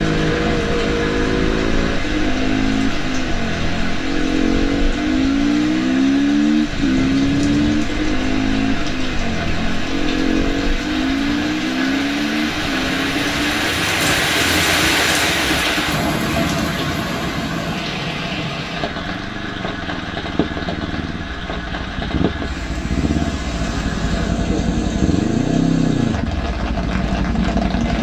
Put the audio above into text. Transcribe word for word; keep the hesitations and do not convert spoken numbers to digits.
(no speech)